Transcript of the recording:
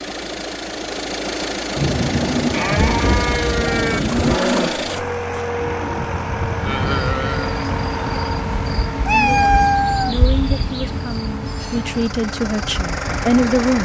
Knowing that he was coming, retreated to her chair. End of the room.